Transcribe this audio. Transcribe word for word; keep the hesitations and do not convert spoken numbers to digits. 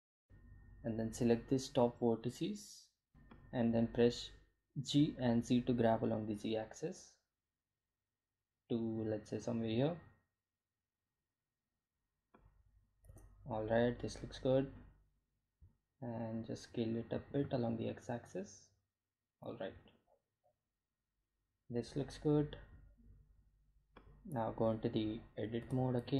and then select this top vertices and then press G and Z to grab along the Z axis to, let's say, somewhere here. Alright, this looks good, and just scale it a bit along the X axis. Alright, this looks good. Now go into the edit mode again.